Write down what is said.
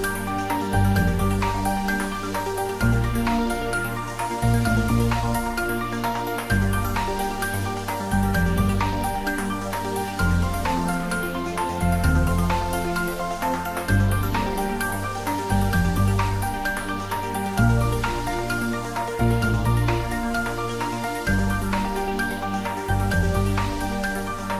(no speech)